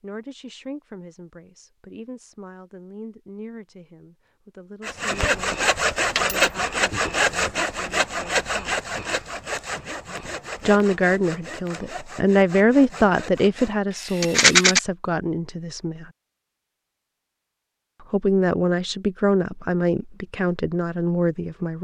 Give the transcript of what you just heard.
Nor did she shrink from his embrace, but even smiled and leaned nearer to him with a little John the gardener had killed it, and I verily thought that if it had a soul, it must have gotten into this man, hoping that when I should be grown up, I might be counted not unworthy of my